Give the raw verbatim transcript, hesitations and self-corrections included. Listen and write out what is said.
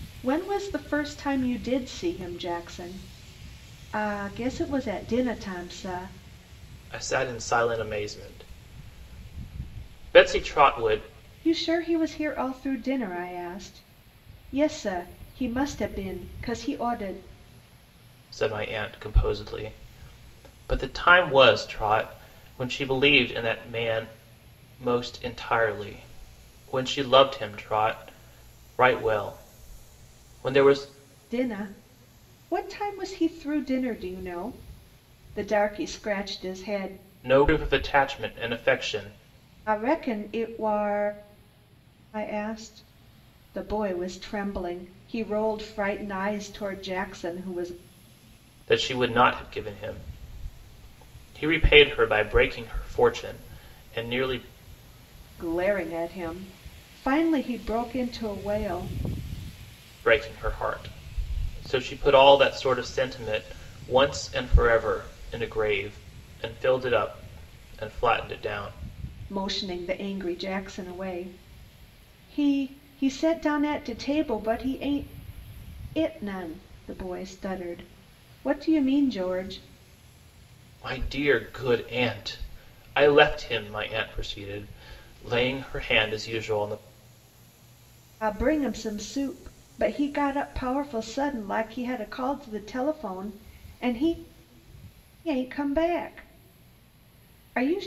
When was the first time you did see him, Jackson? I guess it was at dinner time, sir. I sat in silent amazement. Betsy Trotwood. You sure he was here all through dinner? I asked. Yes, sir. He must have been, 'cause he ordered, said my aunt composedly. But the time was, Trot, when she believed in that man most entirely. When she loved him, Trot, right well. When there was dinner. What time was he through dinner, do you know? The darky scratched his head. No proof of attachment and affection. I reckon it war, I asked. The boy was trembling. He rolled frightened eyes toward Jackson, who was that she would not have given him. He repaid her by breaking her fortune, and nearly glaring at him. Finally he broke into a wail, breaking her heart. So she put all that sort of sentiment once and forever in a grave, and filled it up, and flattened it down, motioning the angry Jackson away. He, he sat down at the table, but he ain't it none, the boy stuttered. What do you mean, George? My dear, good aunt, I left him, my aunt proceeded, laying her hand as usual on the... I'll bring him some soup, but he got up powerful sudden like he had a call to the telephone, and he, he ain't come back. Are you